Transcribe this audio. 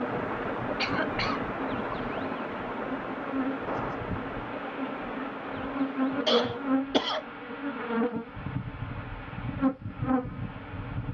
(no speech)